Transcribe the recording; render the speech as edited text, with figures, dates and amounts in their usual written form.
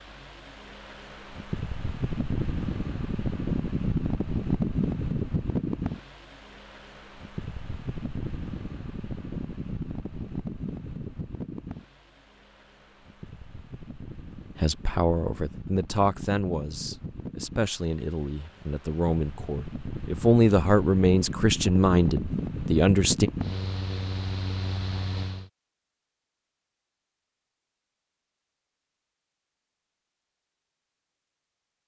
has power over them. And the talk then was, especially in Italy and at the Roman court, if only the heart remains Christian-minded, the understanding.